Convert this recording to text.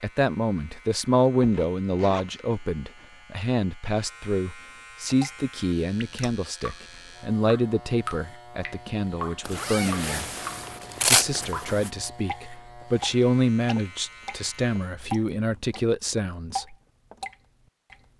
At that moment, the small window in the lodge opened. A hand passed through, seized the key and the candlestick, and lighted the taper at the candle which was burning there. The sister tried to speak, but she only managed to stammer a few inarticulate sounds.